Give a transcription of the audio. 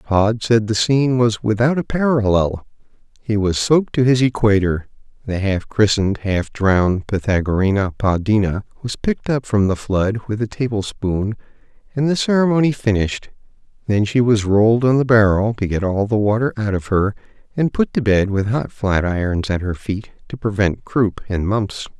Pod said the scene was without a parallel. He was soaked to his equator. The half-christened, half-drowned Pythagorina Podina was picked up from the flood with a tablespoon, and the ceremony finished. Then she was rolled on the barrel to get all the water out of her, and put to bed with hot flat irons at her feet to prevent croup and mumps.